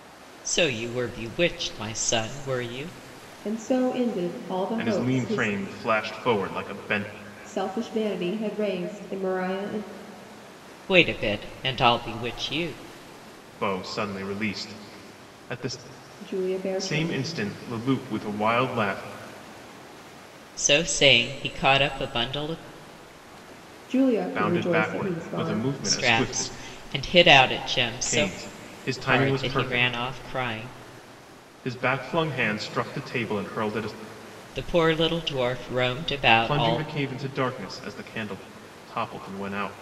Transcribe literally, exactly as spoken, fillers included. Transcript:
So you were bewitched, my son, were you? And so ended all the and hopes. And his lean frame flashed forward like a bent. Selfish vanity had raised in Maria and... Wait a bit, and I'll bewitch you. Beau suddenly released. At this Julia same instant, Leloup with a wild laugh. So saying, he caught up a bundle of Julia bounded backward with a movement straps as swift as and hit out at Jem so his timing was that perfect. He ran off crying. His back-flung hand struck the table and hurled it. The poor little dwarf roamed about, plunging all the cave into darkness as the candle toppled and went out.